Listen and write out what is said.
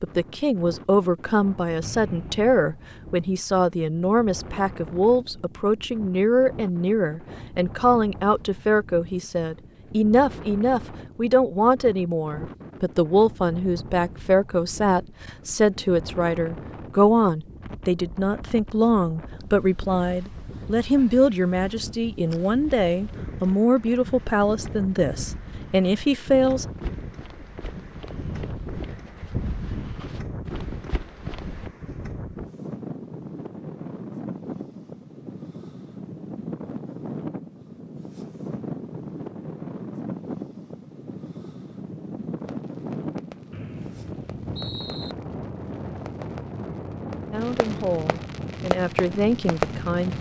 But the King was overcome by a sudden terror when he saw the enormous pack of wolves approaching nearer and nearer, and calling out to Ferko he said, "Enough, enough, we don't want any more." But the wolf on whose back Ferko sat said to its rider, "Go on." They did not think long, but replied, "Let him build your Majesty in one day a more beautiful palace than this, and if he fails, sound and whole." And after thanking the kind